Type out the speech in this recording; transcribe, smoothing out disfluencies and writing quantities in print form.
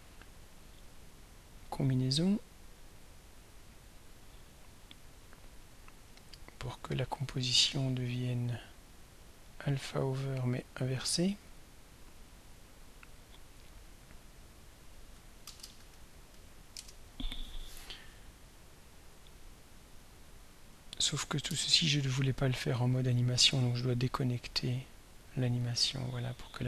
combinaison pour que la composition devienne alpha over mais inversé. Sauf que tout ceci, je ne voulais pas le faire en mode animation, donc je dois déconnecter l'animation, voilà, pour que